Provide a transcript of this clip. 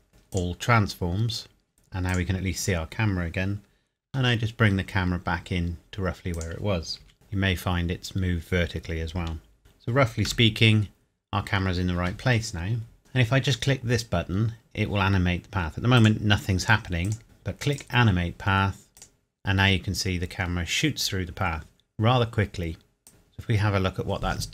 all transforms, and now we can at least see our camera again. And I just bring the camera back in to roughly where it was. You may find it's moved vertically as well. So roughly speaking, our camera's in the right place now. And if I just click this button, it will animate the path. At the moment, nothing's happening, but click animate path, and now you can see the camera shoots through the path rather quickly. So if we have a look at what that's